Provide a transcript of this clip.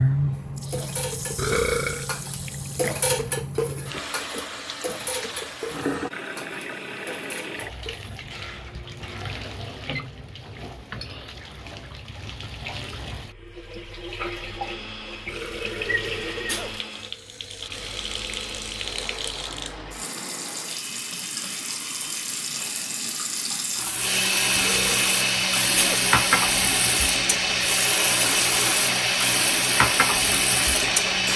(no speech)